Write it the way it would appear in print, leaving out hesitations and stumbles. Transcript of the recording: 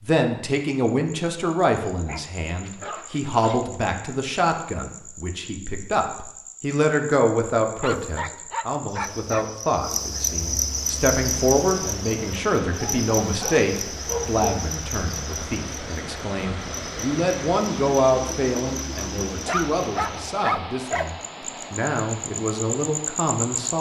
Then, taking a Winchester rifle in his hand, he hobbled back to the shotgun, which he picked up. He let her go without protest, almost without thought, it seemed. Stepping forward and making sure there could be no mistake, Blagman turned to the thief and exclaimed, "You let one go out, Phelan, and there were 2 others beside this one." Now it was a little common song.